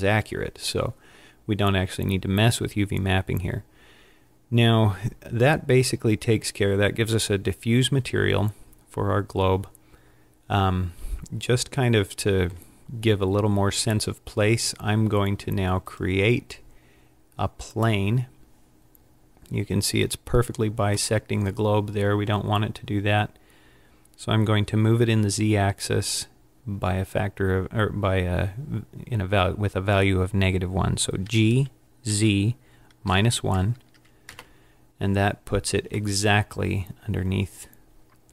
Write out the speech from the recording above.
accurate. So we don't actually need to mess with UV mapping here. Now that basically takes care, that gives us a diffuse material for our globe. Just kind of to give a little more sense of place, I'm going to now create a plane. You can see it's perfectly bisecting the globe there. We don't want it to do that. So I'm going to move it in the z-axis by a factor of, or by with a value of -1. So g, z, -1, and that puts it exactly underneath